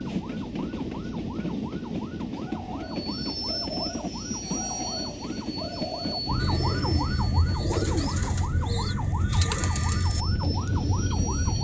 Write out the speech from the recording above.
(no speech)